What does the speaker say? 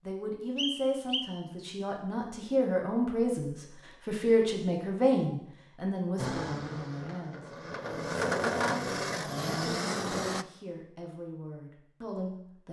They would even say sometimes that she ought not to hear her own praises, for fear it should make her vain, and then whisper them in their hands. She hear every word. Told him